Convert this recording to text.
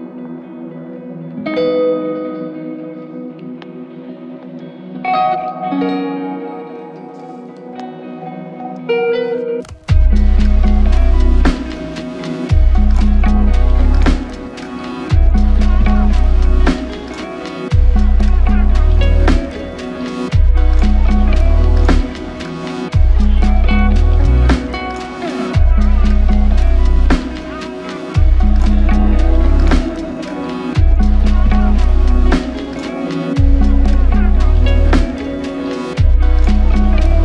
(no speech)